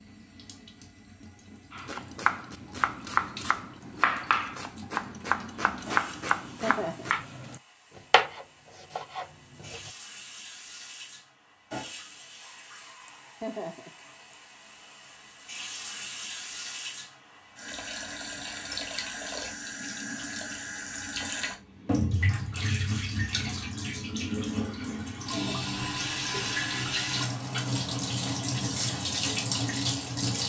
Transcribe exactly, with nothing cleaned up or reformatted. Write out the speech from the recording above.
(no speech)